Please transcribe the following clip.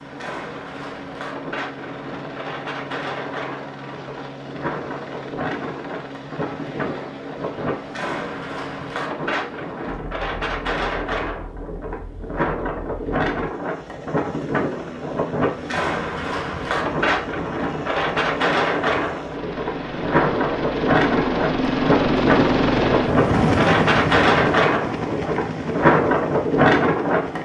(no speech)